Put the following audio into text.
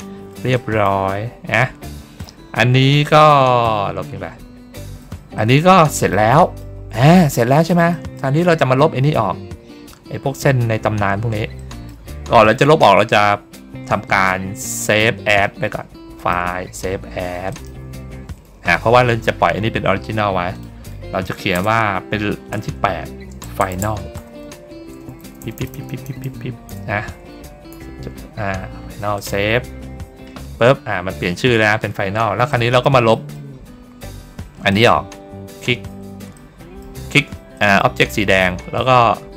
เรียบร้อยนะอันนี้ก็ลบนี่ไปอันนี้ก็เสร็จแล้วเสร็จแล้วใช่ไหมตอนที่เราจะมาลบไอ้นี่ออกไอ้พวกเส้นในตำนานพวกนี้ก่อนเราจะลบออกเราจะทำการเซฟแอดไปก่อนไฟล์เซฟแอดเพราะว่าเราจะปล่อยอันนี้เป็นออริจินอลไว้เราจะเขียนว่าเป็นอันที่8 Final ปิ๊บนะFinal Save ปุ๊บมันเปลี่ยนชื่อแล้วเป็น Final แล้วคราวนี้เราก็มาลบอันนี้ออกคลิกObject สีแดงแล้วก็